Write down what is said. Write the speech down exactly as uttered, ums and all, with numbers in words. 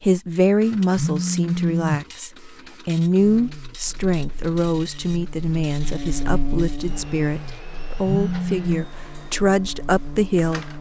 His very muscles seemed to relax, and new strength arose to meet the demands of his uplifted spirit. The old figure trudged up the hill,